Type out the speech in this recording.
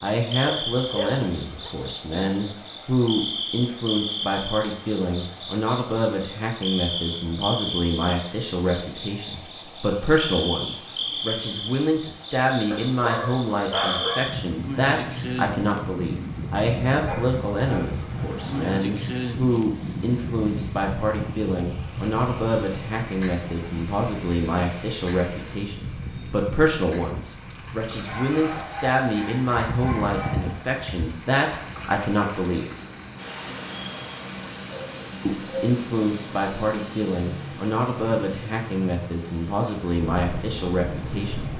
I have political enemies, of course, men who, influenced by party feeling, are not above attacking methods and possibly my official reputation. But personal ones, wretches willing to stab me in my home life and affections, that I cannot believe. I have political enemies, of course, men who, influenced by party feeling, are not above attacking methods and possibly my official reputation. But personal ones, wretches willing to stab me in my home life and affections, that I cannot believe. Influenced by party feeling are not above attacking methods and possibly my official reputation.